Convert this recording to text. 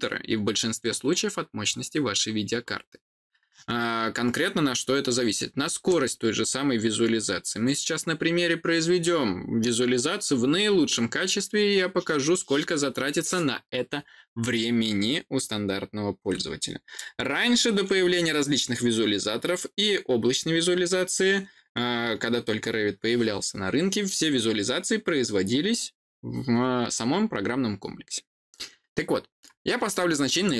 адаптера и в большинстве случаев от мощности вашей видеокарты. Конкретно на что это зависит? На скорость той же самой визуализации. Мы сейчас на примере произведем визуализацию в наилучшем качестве, и я покажу, сколько затратится на это времени у стандартного пользователя. Раньше, до появления различных визуализаторов и облачной визуализации, когда только Revit появлялся на рынке, все визуализации производились в самом программном комплексе. Так вот, я поставлю значение